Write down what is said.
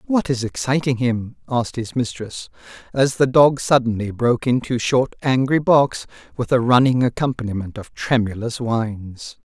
"What is exciting him?" asked his mistress, as the dog suddenly broke into short, angry barks with a running accompaniment of tremulous whines.